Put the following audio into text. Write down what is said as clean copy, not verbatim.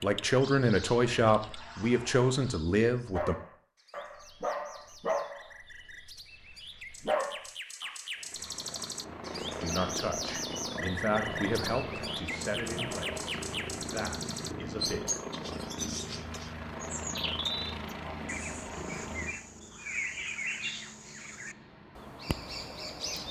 Like children in a toy shop, we have chosen to live with the do not touch. In fact, we have helped to set it in place. That is a big.